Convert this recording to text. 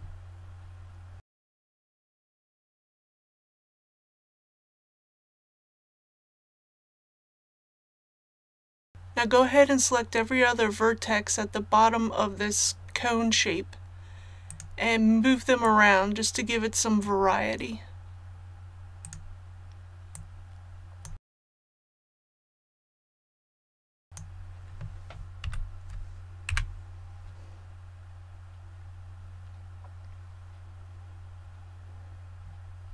Now go ahead and select every other vertex at the bottom of this cone shape and move them around just to give it some variety.